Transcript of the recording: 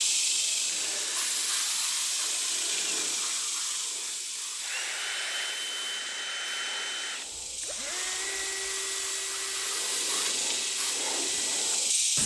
(no speech)